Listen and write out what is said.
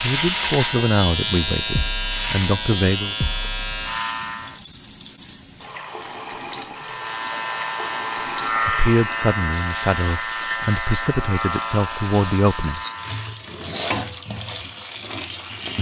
It was a good quarter of an hour that we waited, and Dr. Weber... appeared suddenly in the shadow and precipitated itself toward the opening.